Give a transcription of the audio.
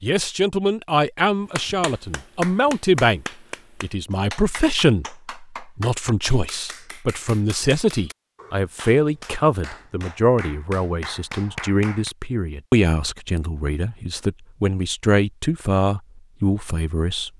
Yes, gentlemen, I am a charlatan, a mountebank. It is my profession. Not from choice, but from necessity. I have fairly covered the majority of railway systems during this period. We ask, gentle reader, is that when we stray too far, you will favour us